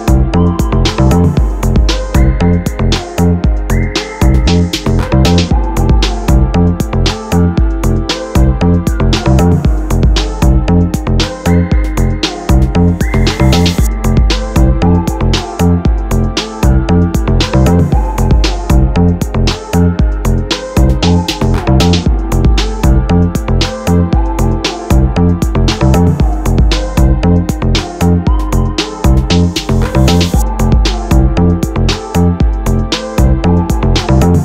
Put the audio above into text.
(no speech)